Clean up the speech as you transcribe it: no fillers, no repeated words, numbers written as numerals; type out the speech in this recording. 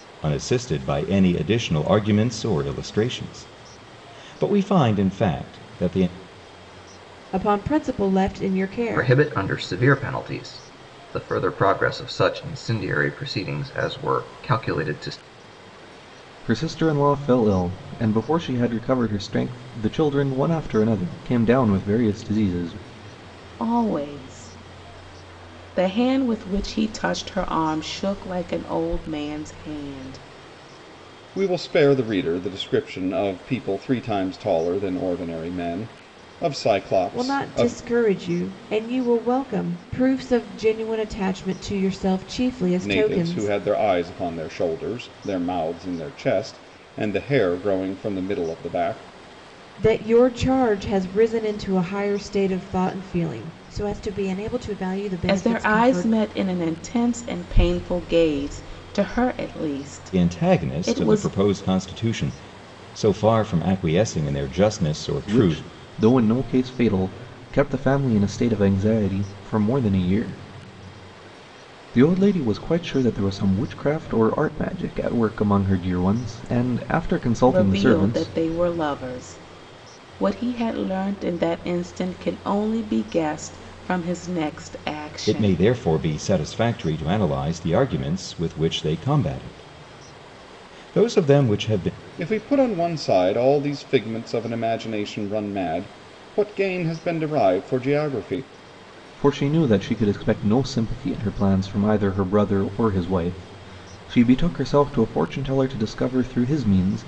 unassisted by any additional arguments or illustrations. But we find, in fact, that the upon principle left in your care prohibit under severe penalties the further progress of such incendiary proceedings as were calculated to. Her sister-in-law fell ill, and before she had recovered her strength, the children, one after another, came down with various diseases. Always. The hand with which he touched her arm shook like an old man's hand. We will spare the reader the description of people 3 times taller than ordinary men, of Cyclops. Will not discourage you, and you will welcome proofs of genuine attachment to yourself, chiefly as natives tokens. Who had their eyes upon their shoulders, their mouths in their chest, and the hair growing from the middle of the back. That your charge has risen into a higher state of thought and feeling, so as to be enabled to value the benefits. As their eyes met in an intense and painful gaze, to her at least, the antagonist of the proposed Constitution, so far from acquiescing in their justness or truth, which, though in no case fatal, kept the family in a state of anxiety for more than a year. The old lady was quite sure that there was some witchcraft or art magic at work among her dear ones, and after consulting the servants, that they were lovers. What he had learned in that instant can only be guessed from his next action. It may therefore be satisfactory to analyze the arguments with which they combated. Those of them which have been... If we put on one side all these figments of an imagination run mad, what gain has been derived for geography? For she knew that she could expect no sympathy in her plans from either her brother or his wife. She betook herself to a fortune-teller to discover through his means